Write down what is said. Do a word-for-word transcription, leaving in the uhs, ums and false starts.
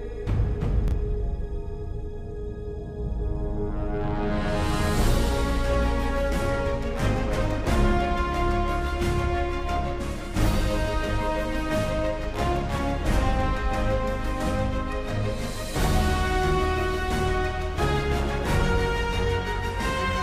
(no speech)